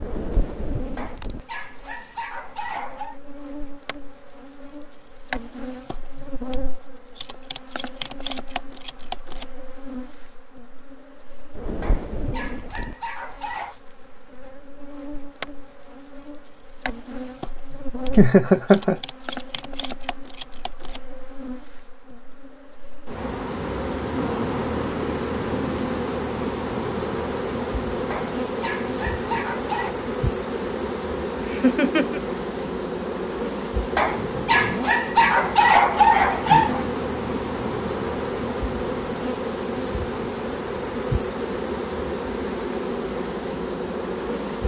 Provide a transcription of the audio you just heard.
(no speech)